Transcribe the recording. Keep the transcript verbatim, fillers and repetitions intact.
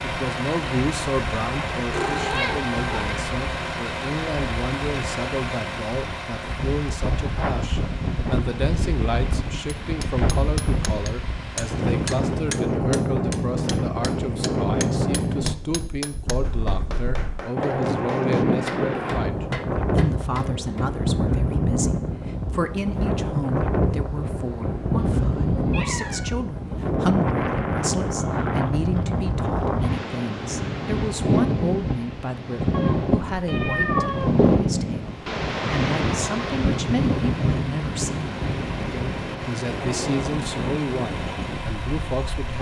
It was no goose or brown or fish never no dancer, or inland wandering saddled that doll that flew in such a passion, and the dancing lights shifting from color to color as they clustered and circled across the arch of sky seemed to stoop in cold laughter over his lonely and desperate fight. And the fathers and mothers were very busy, for in each home there were four or five or six children, hungry and restless, and needing to be taught many things. There was one old maid by the river who had a white tip on his tail, and that is something which many people have never seen. It was at this season snowy white, and Blue Fox would